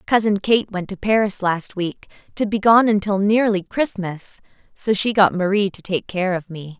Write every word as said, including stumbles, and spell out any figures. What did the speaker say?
Cousin Kate went to Paris last week to be gone until nearly Christmas, so she got Marie to take care of me.